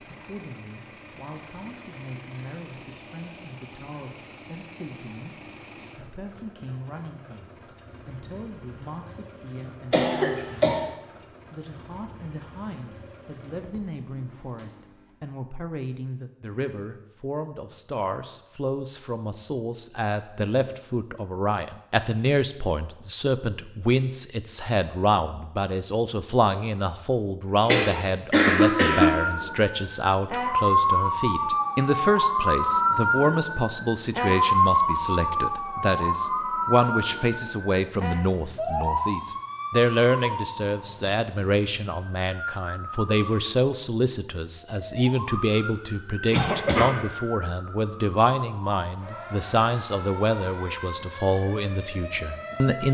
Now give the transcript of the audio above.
Suddenly, while Thomas was making merry with his friend on the tower of Ensilbine, a person came running from it, and told with marks of fear and astonishment that a hart and a hind had left the neighboring forest and were parading the river formed of stars flows from a source at the left foot of Orion. At the nearest point, the serpent winds its head round, but is also flung in a fold round the head of the lesser bear and stretches out close to her feet. In the first place, the warmest possible situation must be selected, that is, one which faces away from the north and northeast. Their learning deserves the admiration of mankind, for they were so solicitous as even to be able to predict long beforehand with divining mind the signs of the weather which was to follow in the future. In